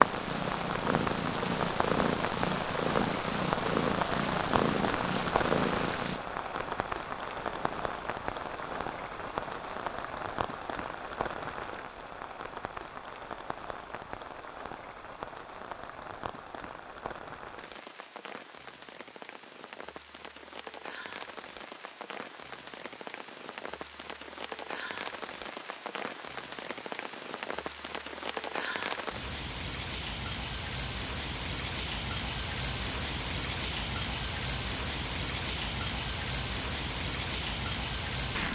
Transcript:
(no speech)